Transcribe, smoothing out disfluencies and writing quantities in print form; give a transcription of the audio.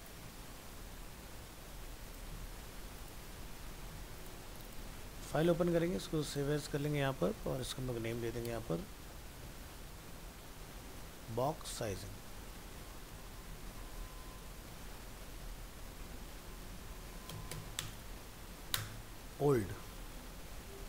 File open करेंगे, इसको save as कर लेंगे यहाँ पर और इसको हम लोग नेम दे देंगे यहाँ पर बॉक्स साइजिंग। ओल्ड